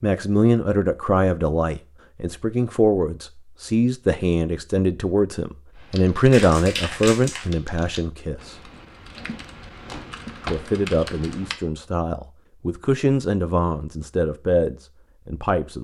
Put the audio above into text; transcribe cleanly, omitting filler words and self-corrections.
Maximilian uttered a cry of delight, and springing forwards, seized the hand extended towards him, and imprinted on it a fervent and impassioned kiss. They were fitted up in the Eastern style, with cushions and divans instead of beds, and pipes and